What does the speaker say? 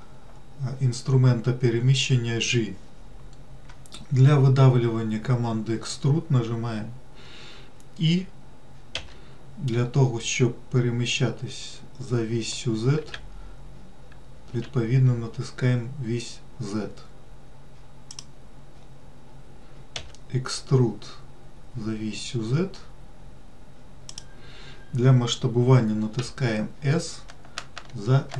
інструмента переміщення G. Для видавлювання команди Extrude нажимаємо І. Для того, щоб переміщатись за віссю Z, відповідно натискаємо вісь Z. Extrude за віссю Z. Для масштабування натискаємо S за